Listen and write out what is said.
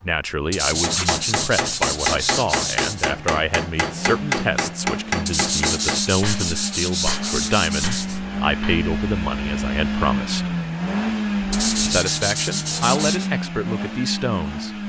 Naturally, I was much impressed by what I saw, and after I had made certain tests which convinced me that the stones in the steel box were diamonds, I paid over the money as I had promised. Satisfaction? I'll let an expert look at these stones.